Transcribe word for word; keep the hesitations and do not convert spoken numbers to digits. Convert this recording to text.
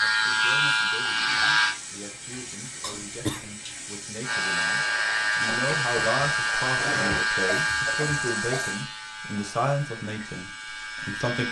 The illness and ability, the accusion or rejection which nature demands, you know how large a part of the play is fully baking in the silence of nature, and something